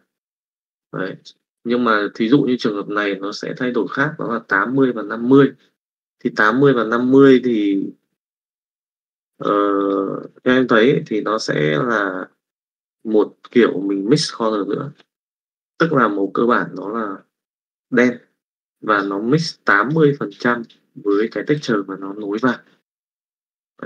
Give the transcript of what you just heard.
Đấy. Nhưng mà thí dụ như trường hợp này nó sẽ thay đổi khác, đó là 80 và 50. Thì 80 và 50 thì em thấy thì nó sẽ là một kiểu mình mix color nữa. Tức là màu cơ bản nó là đen và nó mix 80% với cái texture mà nó nối vào.